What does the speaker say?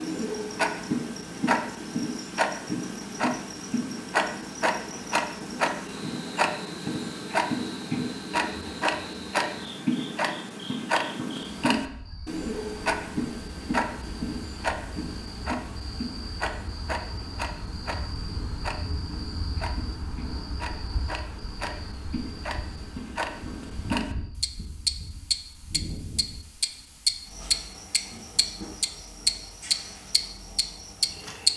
(no speech)